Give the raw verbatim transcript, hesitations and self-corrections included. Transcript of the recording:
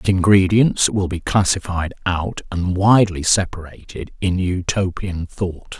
Ingredients will be classified out and widely separated in utopian thought.